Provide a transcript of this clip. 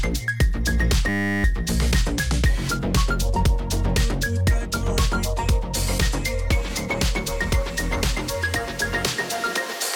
(no speech)